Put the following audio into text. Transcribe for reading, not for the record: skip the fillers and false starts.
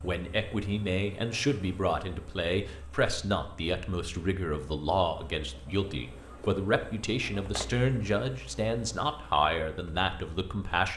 When equity may and should be brought into play, press not the utmost rigor of the law against the guilty, for the reputation of the stern judge stands not higher than that of the compassionate.